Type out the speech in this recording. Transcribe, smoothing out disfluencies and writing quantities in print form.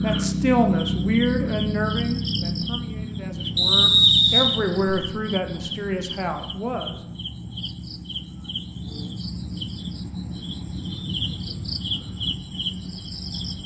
That stillness, weird, unnerving, that permeated, as it were, everywhere through that mysterious house was.